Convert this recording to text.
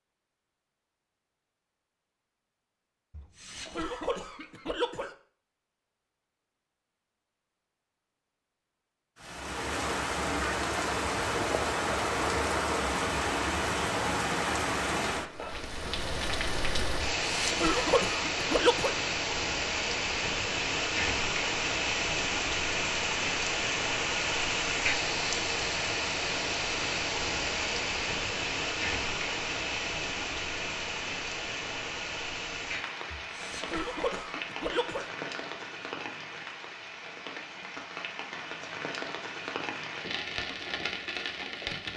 (no speech)